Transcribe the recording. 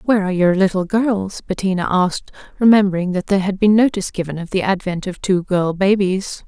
"Where are your little girls?" Bettina asked, remembering that there had been notice given of the advent of 2 girl babies.